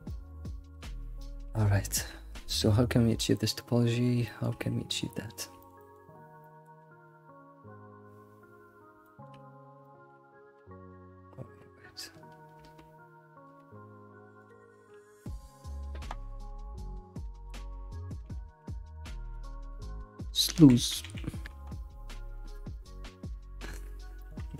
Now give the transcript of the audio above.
Alright, so how can we achieve this topology? How can we achieve that? Alright. Slews.